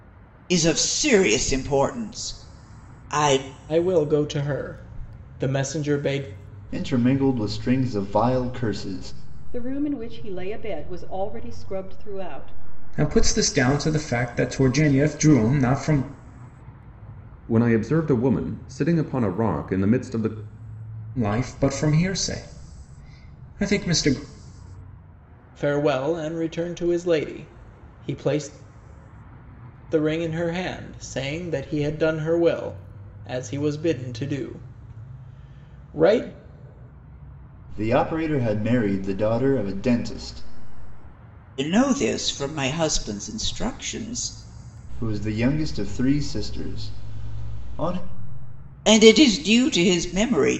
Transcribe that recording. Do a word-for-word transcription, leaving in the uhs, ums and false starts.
is of serious importance. I... I will go to her. The messenger bade... intermingled with strings of vile curses. The room in which he lay abed was already scrubbed throughout. And puts this down to the fact that Turgenev drew him not from... When I observed a woman sitting upon a rock in the midst of the... life, but from hearsay. I think Mister Farewell, and returned to his lady. He placed the ring in her hand, saying that he had done her will, as he was bidden to do. Right? The operator had married the daughter of a dentist. I know this from my husband's instructions. Who was the youngest of three sisters. On... And it is due to his memory